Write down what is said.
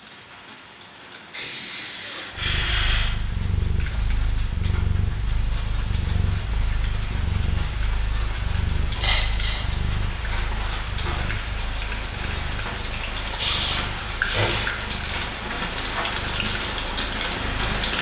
(no speech)